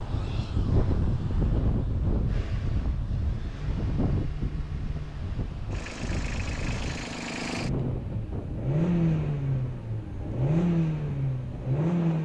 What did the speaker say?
(no speech)